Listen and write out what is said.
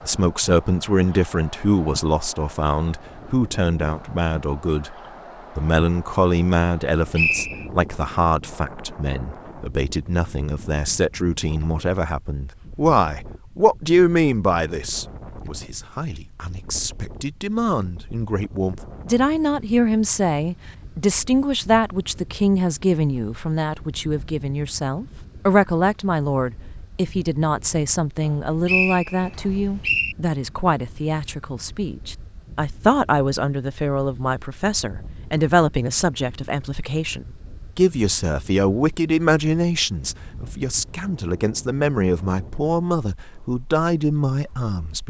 Smoke serpents were indifferent who was lost or found, who turned out bad or good. The melancholy mad elephants, like the hard fact men, abated nothing of their set routine whatever happened. "Why, what do you mean by this?" was his highly unexpected demand, in great warmth. Did I not hear him say, "Distinguish that which the king has given you from that which you have given yourself"? Recollect, my lord, if he did not say something a little like that to you. That is quite a theatrical speech. I thought I was under the ferule of my professor, and developing a subject of amplification. Give yourself for your wicked imaginations, and for your scandal against the memory of my poor mother, who died in my arms